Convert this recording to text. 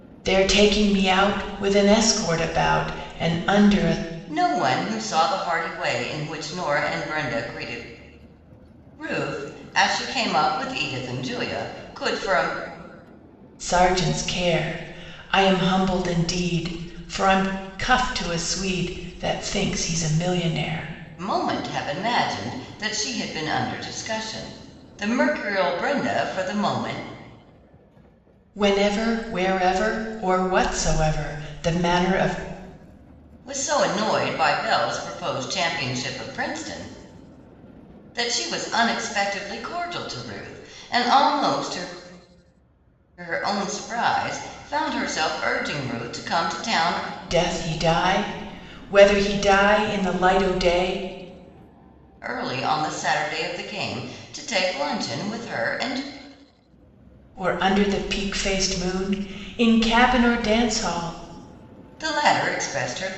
They're taking me out with an escort about, and under a... No one who saw the hearty way in which Nora and Brenda greeted Ruth as she came up with Edith and Julia could for a sergeant's care. I am humbled indeed, for I'm cuffed to a Swede that thinks he's a millionaire. Moment have imagined that she had been under discussion. The mercurial Brenda for the moment. Whenever, wherever, or whatsoever the manner of... was so annoyed by Belle's proposed championship of Princeton that she was unexpectedly cordial to Ruth, and almost to her own surprise found herself urging Ruth to come to town. Doth he die? Whether he die in the light o' day? Early on the Saturday of the game to take luncheon with her and... or under the peak-faced moon, in cabin or dance hall. The latter expressed her